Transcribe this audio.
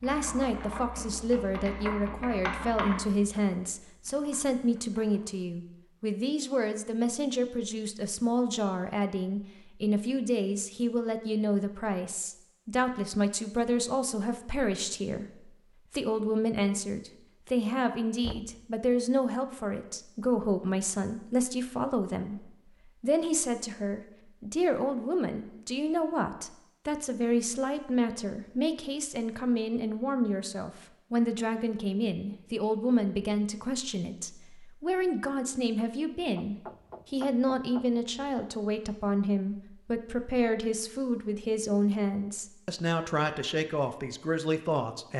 Last night the fox's liver that you required fell into his hands, so he sent me to bring it to you." With these words the messenger produced a small jar, adding, "In a few days he will let you know the price. Doubtless my 2 brothers also have perished here." The old woman answered, "They have indeed, but there is no help for it. Go home, my son, lest you follow them." Then he said to her, "Dear old woman, do you know what? That's a very slight matter. Make haste and come in and warm yourself." When the dragon came in, the old woman began to question it. "Where in God's name have you been?" He had not even a child to wait upon him, but prepared his food with his own hands. Let's now try to shake off these grisly thoughts